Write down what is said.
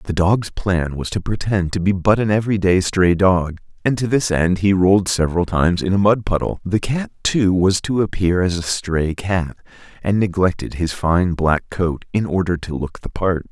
The dog's plan was to pretend to be but an everyday stray dog, and to this end he rolled several times in a mud puddle. The cat, too, was to appear as a stray cat, and neglected his fine black coat in order to look the part.